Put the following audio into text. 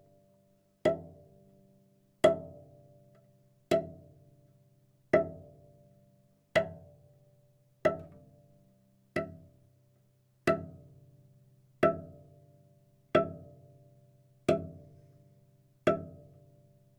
(no speech)